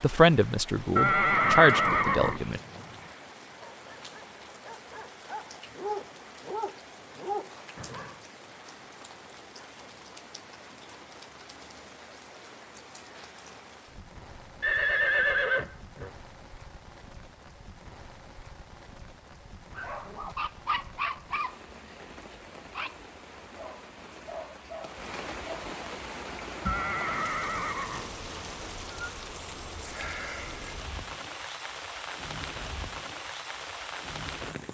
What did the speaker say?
the friend of Mr. Gould, charged with the delicate mission.